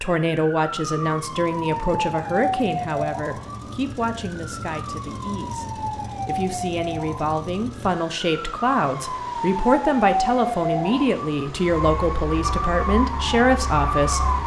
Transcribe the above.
Tornado watches announced during the approach of a hurricane, however, keep watching the sky to the east. If you see any revolving, funnel-shaped clouds, report them by telephone immediately to your local police department, sheriff's office,